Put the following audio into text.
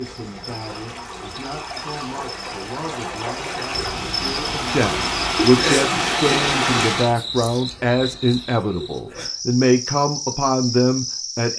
This battle is not so much the love of life, death, with death strange in the background as inevitable. It may come upon them at